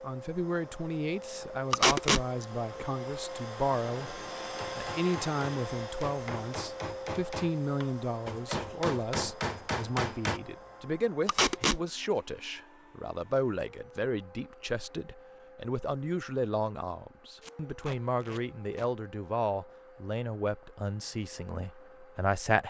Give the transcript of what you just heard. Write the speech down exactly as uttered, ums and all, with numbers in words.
On February twenty-eighth, I was authorized by Congress to borrow, at any time within twelve months, fifteen million dollars or less, as might be needed. To begin with, he was shortish, rather bow-legged, very deep-chested, and with unusually long arms. Between Marguerite and the elder Duval, Lena wept unceasingly, and I sat